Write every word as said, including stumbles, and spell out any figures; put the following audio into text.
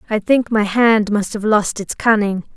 I think my hand must have lost its cunning.